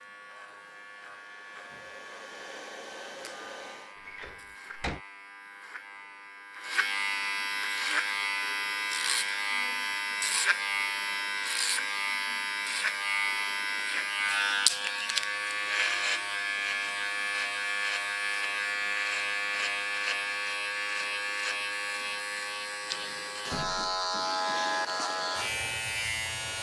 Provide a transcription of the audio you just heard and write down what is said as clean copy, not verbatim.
(no speech)